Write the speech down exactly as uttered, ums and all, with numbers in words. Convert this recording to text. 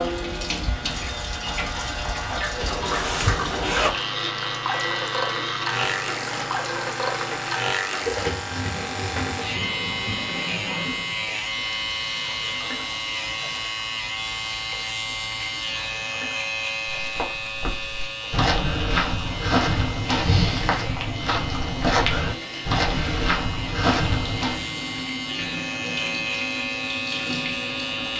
(no speech)